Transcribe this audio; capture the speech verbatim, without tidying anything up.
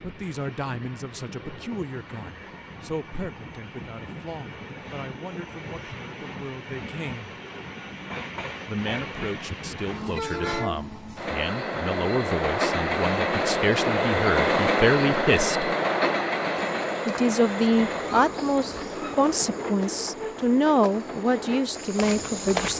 but these are diamonds of such a peculiar kind, so perfect and without a flaw, that I wondered from what part of the world they came." The man approached still closer to Tom, and, in a lower voice and one that could scarcely be heard, he fairly hissed, "It is of the utmost consequence to know what use to make of the